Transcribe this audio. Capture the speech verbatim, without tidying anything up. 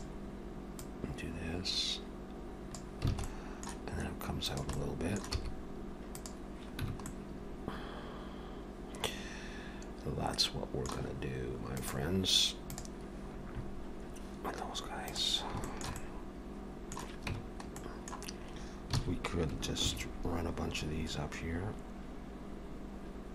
Do this, and then it comes out a little bit. So that's what we're gonna do, my friends. With those guys, we could just run a bunch of these up here.